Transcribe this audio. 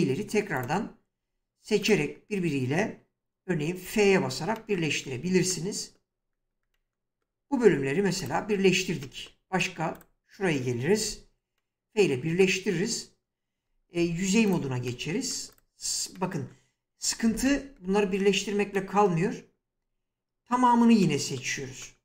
tekrardan seçerek birbiriyle örneğin F'ye basarak birleştirebilirsiniz. Bu bölümleri mesela birleştirdik. Başka şuraya geliriz. F ile birleştiririz. Yüzey moduna geçeriz. Bakın sıkıntı bunları birleştirmekle kalmıyor. Tamamını yine seçiyoruz.